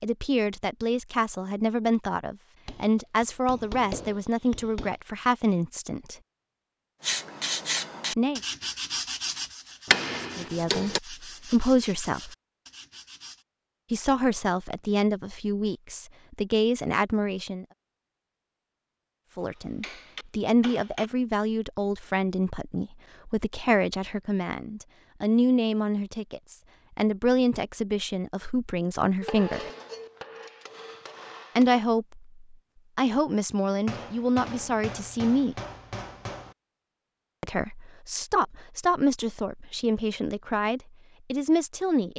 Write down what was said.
It appeared that Blaise Castle had never been thought of, and as for all the rest there was nothing to regret for half an instant. "Nay," said the other, "compose yourself." He saw herself at the end of a few weeks, the gaze and admiration of Fullerton, the envy of every valued old friend in Putney, with a carriage at her command, a new name on her tickets, and a brilliant exhibition of hoop rings on her finger. "And I hope, Miss Moreland, you will not be sorry to see me." Her. "Stop, Mr. Thorpe," she impatiently cried. "It is Miss Tilney.